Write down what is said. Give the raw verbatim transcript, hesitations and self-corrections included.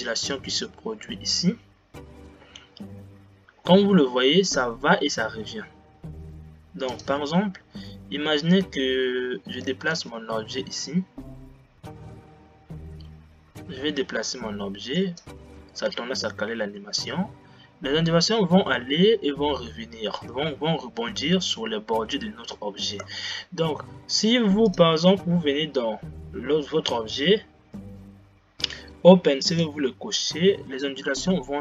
oscillation qui se produit ici. Comme vous le voyez, ça va et ça revient. Donc par exemple, imaginez que je déplace mon objet ici. Je vais déplacer mon objet. Ça a tendance à caler l'animation. Les animations vont aller et vont revenir, vont, vont rebondir sur les bordures de notre objet. Donc, si vous, par exemple, vous venez dans votre objet, OpenCV, vous le cochez, les ondulations vont